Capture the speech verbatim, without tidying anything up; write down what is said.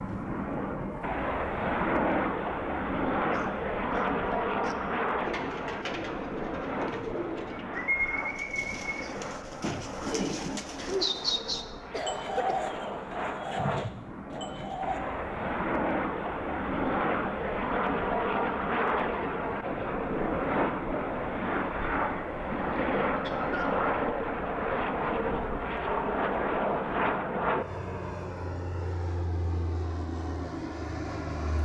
(no speech)